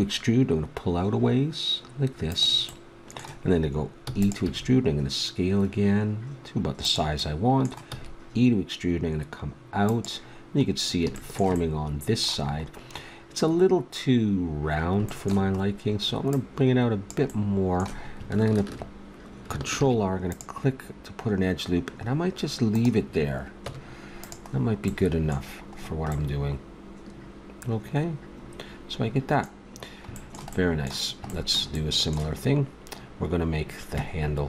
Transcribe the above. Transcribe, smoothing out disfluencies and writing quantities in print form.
extrude, I'm going to pull out a ways like this, and then I go E to extrude. I'm going to scale again to about the size I want. E to extrude, I'm going to come out, and you can see it forming on this side. It's a little too round for my liking, so I'm going to bring it out a bit more, and I'm going to Control R, I'm going to click to put an edge loop, and I might just leave it there. That might be good enough for what I'm doing. Okay, so I get that. Very nice. Let's do a similar thing. We're going to make the handle